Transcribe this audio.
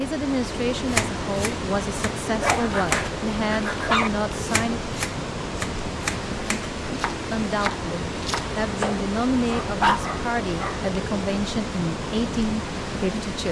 His administration as a whole was a successful one, and had he not signed undoubtedly have been the nominee of his party at the convention in 1852.